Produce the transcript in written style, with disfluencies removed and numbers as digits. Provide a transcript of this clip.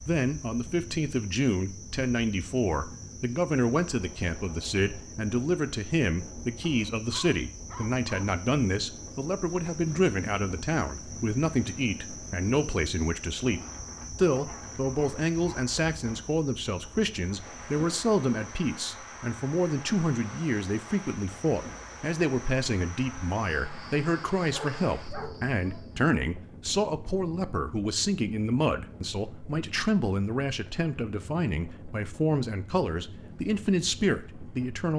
Then, on the 15th of June, 1094, the governor went to the camp of the Cid and delivered to him the keys of the city. The knight had not done this, the leper would have been driven out of the town, with nothing to eat and no place in which to sleep. Still, though both Angles and Saxons called themselves Christians, they were seldom at peace, and for more than 200 years they frequently fought. As they were passing a deep mire, they heard cries for help, and, turning, saw a poor leper who was sinking in the mud. So might tremble in the rash attempt of defining, by forms and colors, the infinite spirit, the eternal